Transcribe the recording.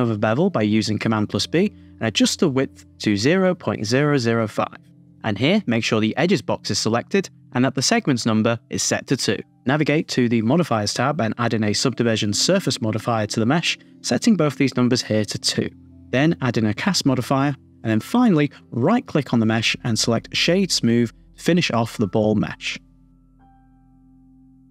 of a bevel by using Command+B and adjust the width to 0.005. And here, make sure the Edges box is selected and that the segments number is set to 2. Navigate to the Modifiers tab and add in a Subdivision Surface modifier to the mesh, setting both these numbers here to 2. Then add in a Cast modifier, and then finally right-click on the mesh and select Shade Smooth to finish off the ball mesh.